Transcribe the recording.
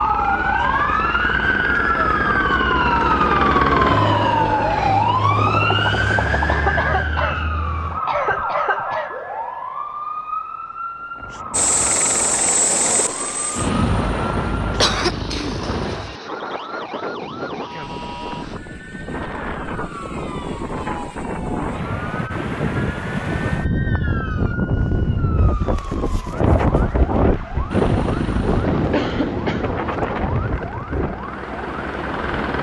(no speech)